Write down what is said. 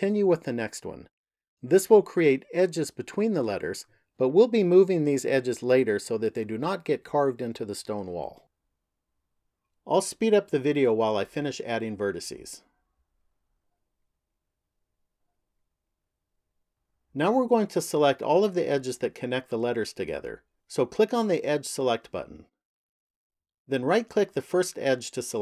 continue with the next one. This will create edges between the letters, but we'll be moving these edges later so that they do not get carved into the stone wall. I'll speed up the video while I finish adding vertices. Now we're going to select all of the edges that connect the letters together. So click on the Edge Select button. Then right-click the first edge to select.